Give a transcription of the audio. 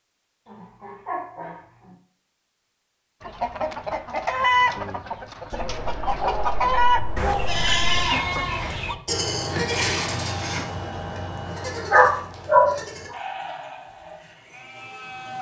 (no speech)